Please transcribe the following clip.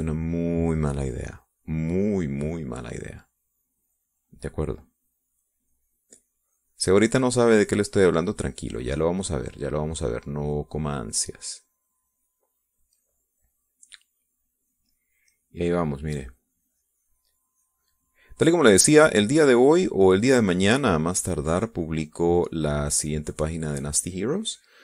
Una muy mala idea. Muy mala idea. ¿De acuerdo? Si ahorita no sabe de qué le estoy hablando, tranquilo, ya lo vamos a ver, no coma ansias. Y ahí vamos, mire. Tal y como le decía, el día de hoy o el día de mañana, a más tardar, publico la siguiente página de Nasty Heroes.